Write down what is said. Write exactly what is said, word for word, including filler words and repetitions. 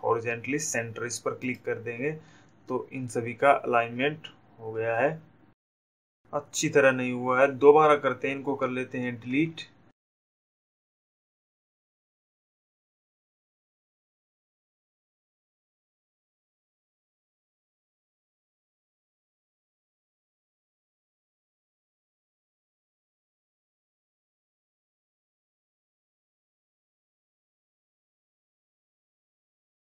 Horizontally centre, इस पर click कर देंगे तो इन सभी का अलाइनमेंट हो गया है। अच्छी तरह नहीं हुआ है, दोबारा करते हैं, इनको कर लेते हैं डिलीट।